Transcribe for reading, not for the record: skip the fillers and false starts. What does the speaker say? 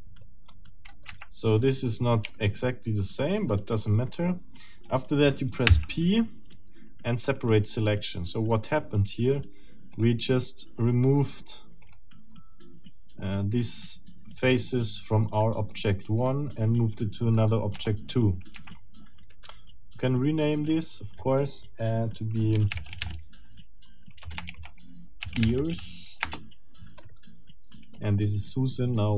So this is not exactly the same, but doesn't matter. After that you press P and separate selection. So what happened here, we just removed these faces from our object 1 and moved it to another object 2. You can rename this, of course, to be ears, and this is Susan. Now